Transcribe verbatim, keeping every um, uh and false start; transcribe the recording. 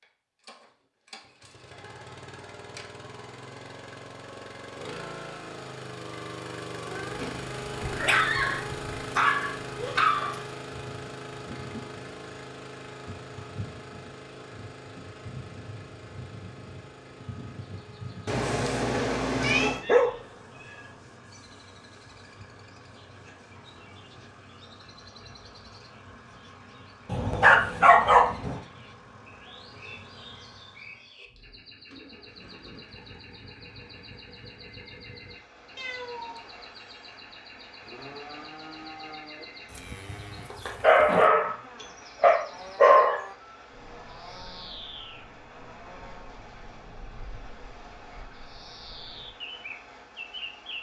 (no speech)